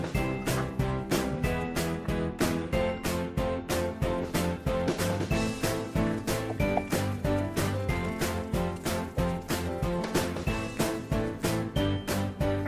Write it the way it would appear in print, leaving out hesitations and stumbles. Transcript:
(no speech)